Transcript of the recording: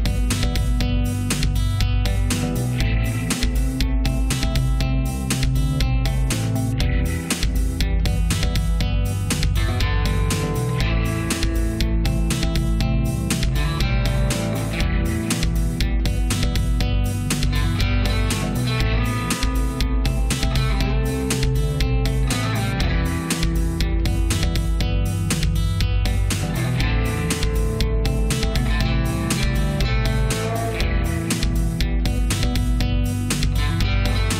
(no speech)